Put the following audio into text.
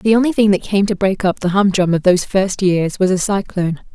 The only thing that came to break up the humdrum of those first years was a cyclone.